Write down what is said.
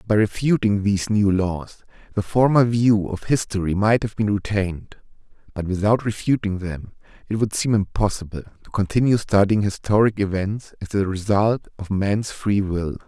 By refuting these new laws, the former view of history might have been retained, but without refuting them, it would seem impossible to continue studying historic events as the result of man's free will.